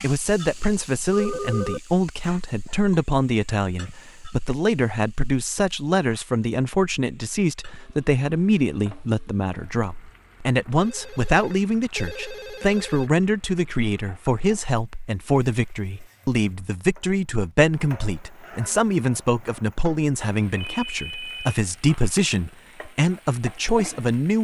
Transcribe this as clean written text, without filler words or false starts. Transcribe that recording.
It was said that Prince Vasily and the old count had turned upon the Italian, but the later had produced such letters from the unfortunate deceased that they had immediately let the matter drop. And at once, without leaving the church, thanks were rendered to the Creator for his help and for the victory. Believed the victory to have been complete, and some even spoke of Napoleon's having been captured, of his deposition, and of the choice of a new